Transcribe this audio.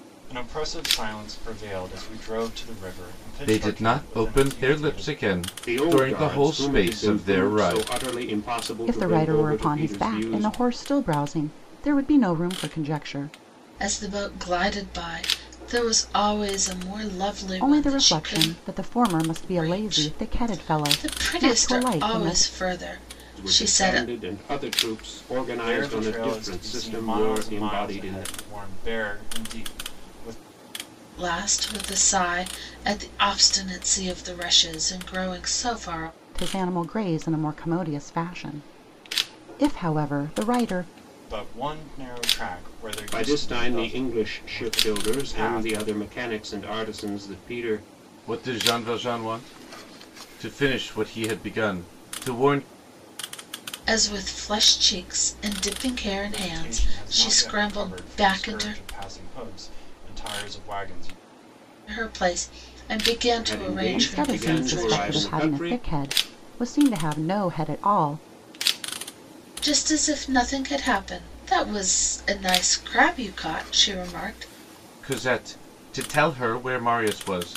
An oppressive silence prevailed as we drove to the river. They did not open their lips again during the whole space of their ride. If the rider were upon his back and the horse still browsing, there would be no room for conjecture. As the boat glided by, there was always a more lovely one. Only the reflection that the former must be a lazy, thick-headed fellow. The prettiest are always further, she said. And other troops organized on a different system were embodied in it. Bare and deep. Last, with a sigh at the obstinacy of the rushes and growing so far, his animal grazed in a more commodious fashion. If, however, the rider but one narrow track where there by this time the English shipbuilders and the other mechanics and artisans that Peter... What did Jean Valjean want? To finish what he had begun, to warn... As with flushed cheeks and dipping hair in hands, she scrambled back into tires of wagons her place and began to arrange for the suspected of having a thick head was seen to have no head at all. Just as if nothing had happened. That was a nice crab you caught, she remarked. Cosette, to tell her where Marius was,